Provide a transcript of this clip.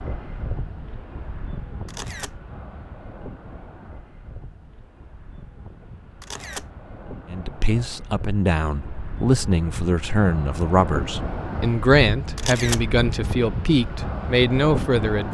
And to pace up and down, listening for the return of the robbers. And Grant, having begun to feel piqued, made no further advance.